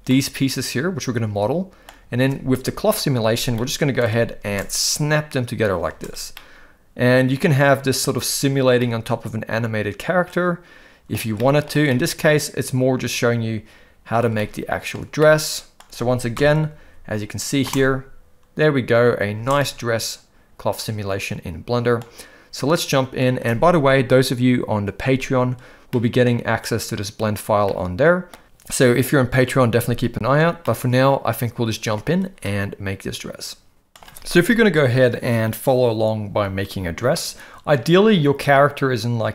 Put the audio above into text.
these pieces here, which we're going to model. And then with the cloth simulation, we're just going to go ahead and snap them together like this. And you can have this sort of simulating on top of an animated character if you wanted to. In this case, it's more just showing you how to make the actual dress. So once again, as you can see here, there we go, a nice dress cloth simulation in Blender. So let's jump in. And by the way, those of you on the Patreon will be getting access to this blend file on there. So if you're on Patreon, definitely keep an eye out. But for now, I think we'll just jump in and make this dress. So if you're going to go ahead and follow along by making a dress, ideally your character is in